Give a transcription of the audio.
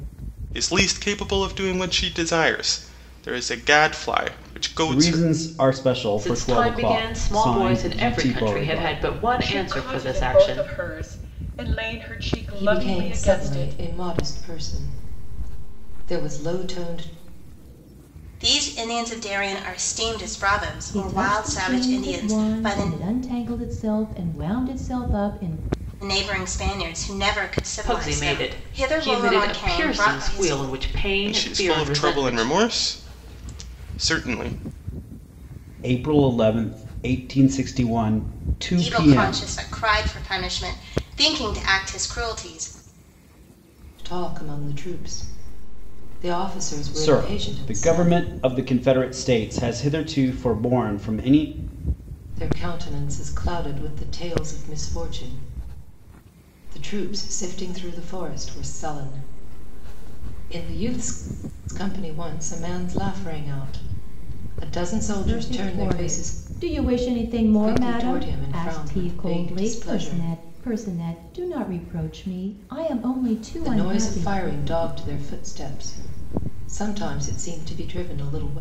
is least capable of doing what she desires. There is a gadfly which goads her. The reasons are special for 12 o'clock. Since time began, small boys in every country have had but one answer for this action. Of hers, and laying her cheek lovingly against it. A modest person. There was low-toned. These Indians of Darien are esteemed as Brahmins, or wild savage Indians, but it untangled itself and wound itself up in the neighboring Spaniards who never could civilize Pugsy them. Made it. Hither he emitted a piercing squeal in which pain and fear full of trouble and remorse? Certainly. April 11th, 1861, 2 p.m. Evil conscience that cried for punishment, thinking to act his cruelties. Talk among the troops. The officers were impatient. Sir, the government of the Confederate States has hitherto forborne from any... Their countenance is clouded with the tales of misfortune. The troops sifting through the forest were sullen. In the youth's company once, a man's laugh rang out. A dozen soldiers turned their faces... Do you wish anything more, madam? Asked he coldly. Personette, do not reproach me. I am only too unhappy. The noise of firing dogged their footsteps. Sometimes it seemed to be driven a little way.